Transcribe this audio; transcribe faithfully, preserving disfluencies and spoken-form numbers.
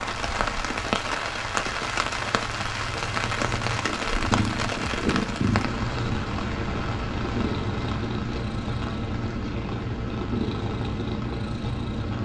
(no speech)